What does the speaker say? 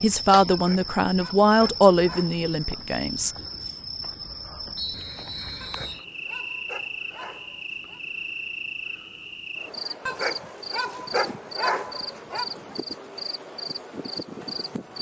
His father won the crown of Wild Olive in the Olympic Games.